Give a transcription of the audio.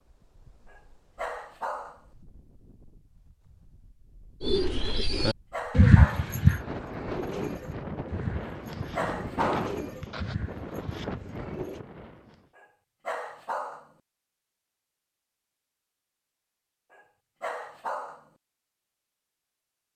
(no speech)